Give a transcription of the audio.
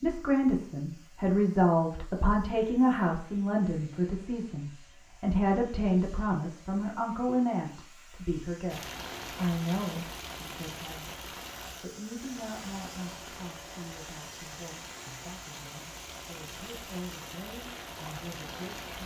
Miss Grandison had resolved upon taking a house in London for the season, and had obtained a promise from her uncle and aunt to be her guest. "I know," she said, "that you do not want us to talk to you about the work of Buckingham, for it is very good and with a good